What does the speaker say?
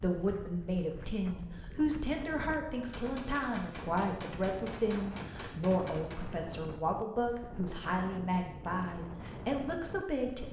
The woodman made of tin, whose tender heart thinks killing time is quite a dreadful sin, nor old Professor Wogglebug, who's highly magnified, and looks so big to